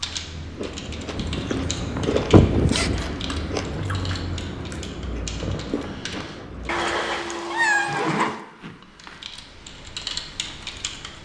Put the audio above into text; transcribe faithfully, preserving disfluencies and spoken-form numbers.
(no speech)